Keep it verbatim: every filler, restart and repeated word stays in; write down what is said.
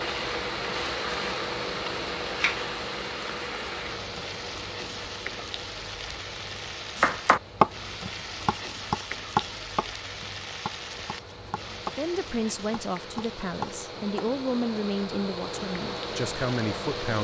Then the prince went off to the palace, and the old woman remained in the watermill. Just how many foot-pounds